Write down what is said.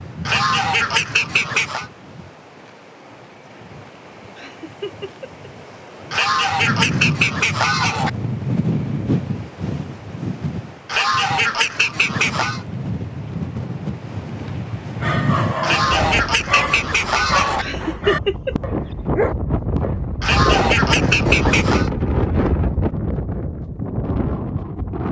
(no speech)